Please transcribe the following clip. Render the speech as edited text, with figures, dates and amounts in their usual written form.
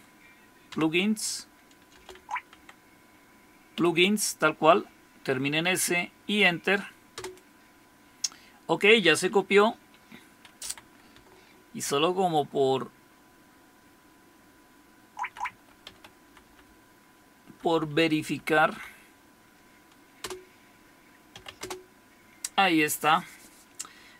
plugins, tal cual, termina en S y Enter. Ok, ya se copió. Y solo como por verificar. Ahí está.